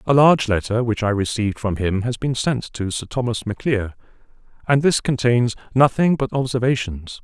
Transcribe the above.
A large letter which I received from him has been sent to Sir Thomas MacLear, and this contains nothing but observations.